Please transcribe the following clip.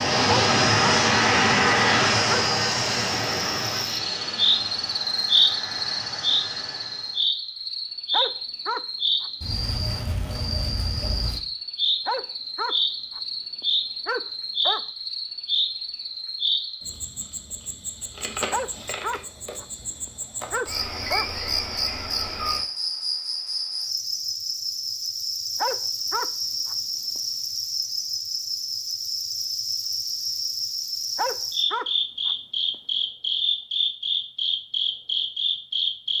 (no speech)